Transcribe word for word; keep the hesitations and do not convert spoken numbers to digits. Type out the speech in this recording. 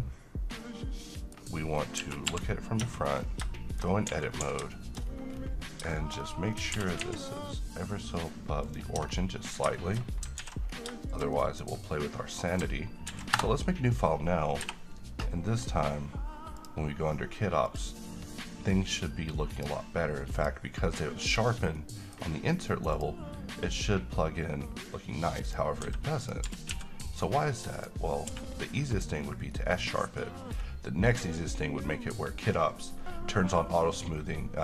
we want to look at it from the front, go in edit mode, and just make sure this is ever so above the origin, just slightly. Otherwise it will play with our sanity. So let's make a new file now, and this time when we go under KitOps, things should be looking a lot better. In fact, because it was sharpened on the insert level, it should plug in looking nice. However, it doesn't. So why is that? Well, the easiest thing would be to S-sharp it. The next easiest thing would make it where KitOps turns on auto smoothing.